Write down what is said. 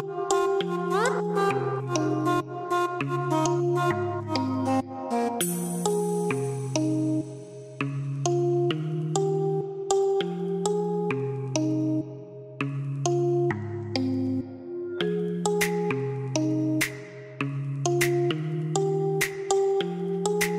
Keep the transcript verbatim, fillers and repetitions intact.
(no speech)